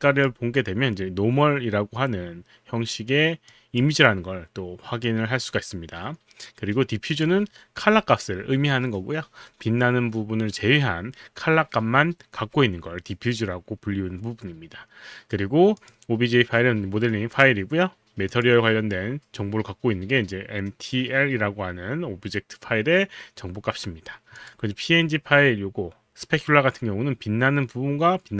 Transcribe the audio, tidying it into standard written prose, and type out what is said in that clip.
작가를 보게 되면 이제 노멀이라고 하는 형식의 이미지라는 걸 또 확인을 할 수가 있습니다. 그리고 디퓨즈는 컬러 값을 의미하는 거고요. 빛나는 부분을 제외한 컬러 값만 갖고 있는 걸 디퓨즈라고 불리우는 부분입니다. 그리고 OBJ 파일은 모델링 파일이고요. 매터리얼 관련된 정보를 갖고 있는 게 이제 MTL이라고 하는 오브젝트 파일의 정보 값입니다. 그리고 PNG 파일 요거 스페큘라 같은 경우는 빛나는 부분과 빛나는